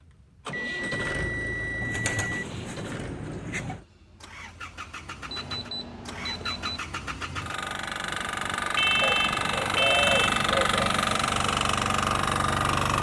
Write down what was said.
(no speech)